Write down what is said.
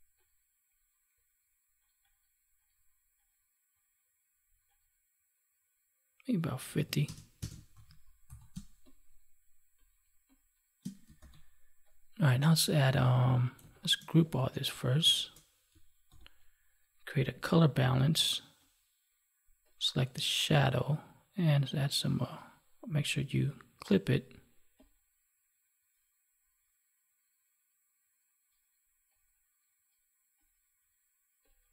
Maybe about 50. All right, now let's add, let's group all this first. Create a color balance. Select the shadow and let's add some, make sure you clip it.